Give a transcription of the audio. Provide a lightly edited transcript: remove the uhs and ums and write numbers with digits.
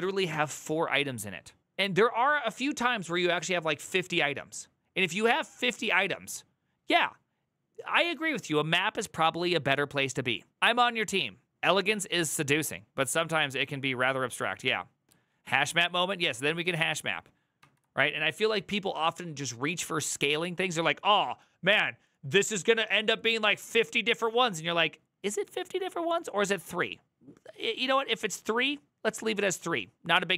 literally have 4 items in it. And there are a few times where you actually have like 50 items. And if you have 50 items, yeah, I agree with you. A map is probably a better place to be. I'm on your team. Elegance is seducing, but sometimes it can be rather abstract. Yeah. Hash map moment? Yes, then we can hash map. Right? And I feel like people often just reach for scaling things. They're like, oh, man, this is going to end up being like 50 different ones. And you're like, is it 50 different ones or is it 3? You know what? If it's 3, let's leave it as 3. Not a big